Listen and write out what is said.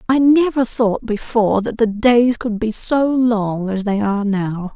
I never thought before that the days could be so long as they are now.